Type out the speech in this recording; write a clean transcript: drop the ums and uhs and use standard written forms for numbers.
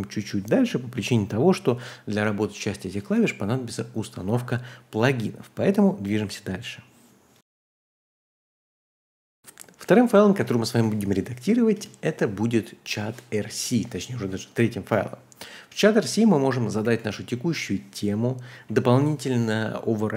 чуть-чуть дальше по причине того, что для работы части этих клавиш понадобится установка плагинов. Поэтому движемся дальше. Вторым файлом, который мы с вами будем редактировать, это будет chat.rc, точнее уже даже третьим файлом. В chat.rc мы можем задать нашу текущую тему, дополнительно override